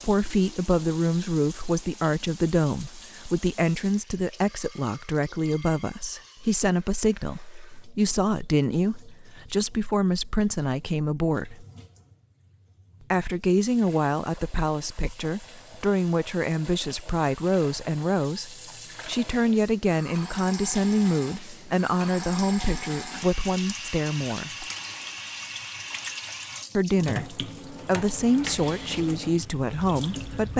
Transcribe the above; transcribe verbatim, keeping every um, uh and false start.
Four feet above the room's roof was the arch of the dome, with the entrance to the exit lock directly above us. He sent up a signal. You saw it, didn't you? Just before Miss Prince and I came aboard." After gazing a while at the palace picture, during which her ambitious pride rose and rose, she turned yet again in condescending mood, and honored the home picture with one stare more. Her dinner, of the same sort she was used to at home, but